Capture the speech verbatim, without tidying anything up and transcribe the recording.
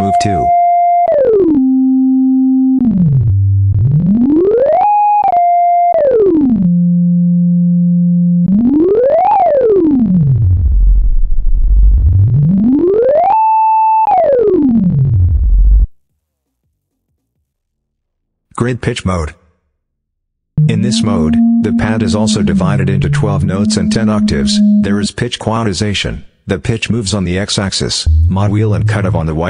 Move to. Grid pitch mode. In this mode, the pad is also divided into twelve notes and ten octaves. There is pitch quantization. The pitch moves on the x-axis, mod wheel and cutoff on the y